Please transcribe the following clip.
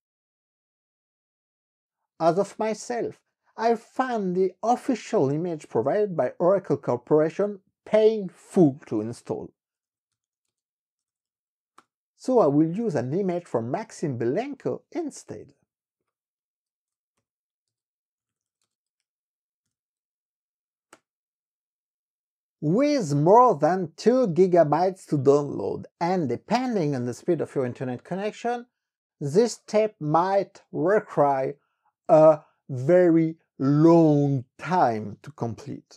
As of myself, I find the official image provided by Oracle Corporation painful to install. So I will use an image from Maxim Belenko instead. With more than 2 GB to download, and depending on the speed of your internet connection, this step might require a very long time to complete.